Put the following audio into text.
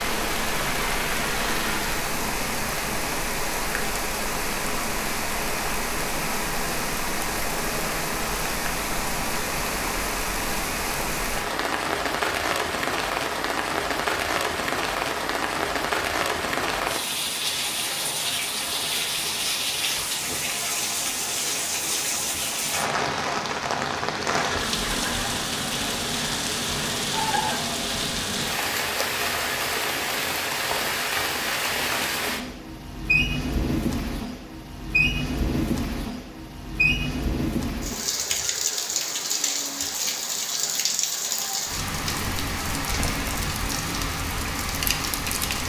(no speech)